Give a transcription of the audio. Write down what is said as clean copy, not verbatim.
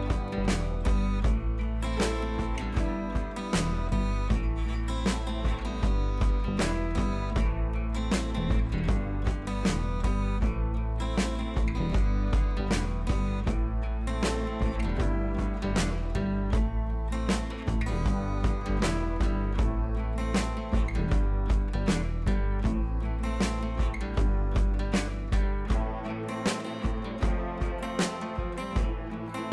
(no speech)